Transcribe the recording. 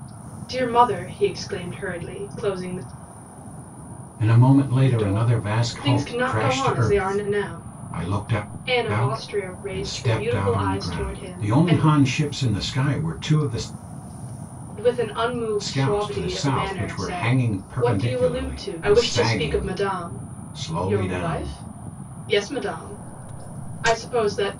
"Dear mother," he exclaimed hurriedly, closing the door. And a moment later, another vast hulk crashed to Earth. Things cannot go on as they are now. I looked up. Anne of Austria raised her beautiful eyes toward him. The only Han ships in the sky were two of the with an unmoved scouts to the south, which were hanging perpendicularly. What do you allude to? I wish to speak of Madame. Slowly down. Your wife? Yes, Madame. I suppose that